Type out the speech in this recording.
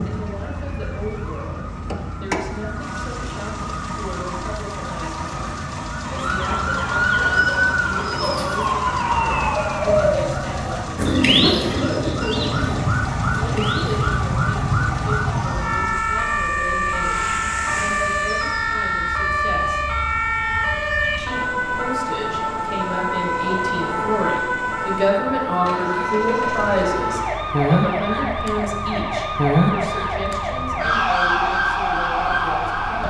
The government offered 4 prizes of £100 each for suggestions and arguments.